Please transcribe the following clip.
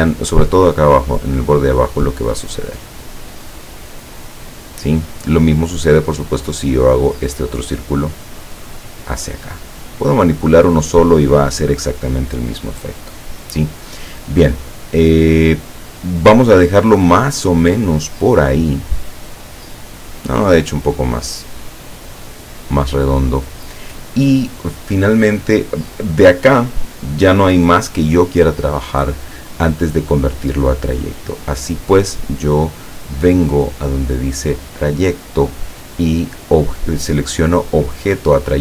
sobre todo acá abajo, en el borde de abajo, lo que va a suceder. ¿Sí? Lo mismo sucede, por supuesto, si yo hago este otro círculo hacia acá. Puedo manipular uno solo y va a hacer exactamente el mismo efecto. ¿Sí? Bien, vamos a dejarlo más o menos por ahí. No, de hecho un poco más redondo. Y finalmente de acá ya no hay más que yo quiera trabajar antes de convertirlo a trayecto. Así pues, yo vengo a donde dice trayecto y selecciono objeto a trayecto.